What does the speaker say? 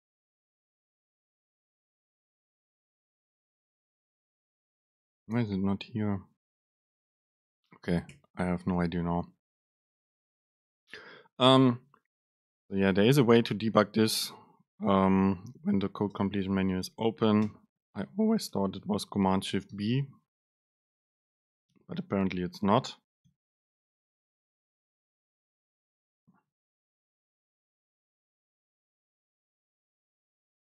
Why is it not here? Okay, I have no idea now. Yeah, there is a way to debug this when the code completion menu is open. I always thought it was Command-Shift-B, but apparently it's not.